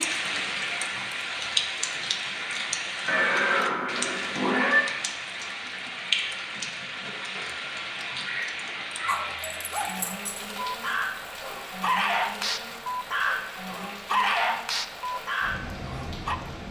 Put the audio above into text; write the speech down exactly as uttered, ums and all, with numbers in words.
(no speech)